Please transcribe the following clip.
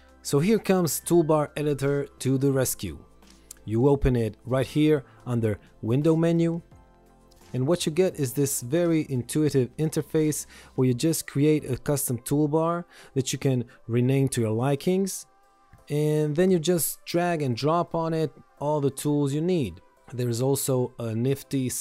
So here comes Toolbar Editor to the rescue. You open it right here under Window menu, and what you get is this very intuitive interface where you just create a custom toolbar that you can rename to your likings, and then you just drag and drop on it all the tools you need. There is also a nifty